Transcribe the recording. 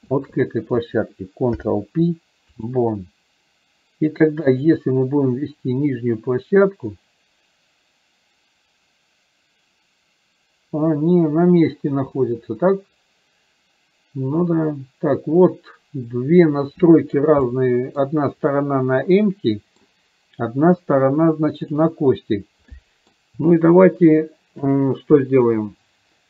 открытой площадки Ctrl-P, Bone. И тогда, если мы будем ввести нижнюю площадку, они на месте находятся, так? Ну да. Так, вот две настройки разные. Одна сторона на empty, одна сторона, значит, на кости. Ну и давайте что сделаем?